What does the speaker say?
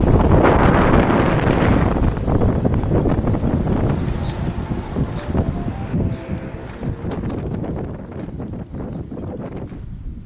(no speech)